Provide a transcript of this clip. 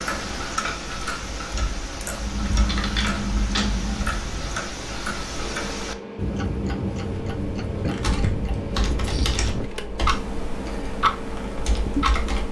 (no speech)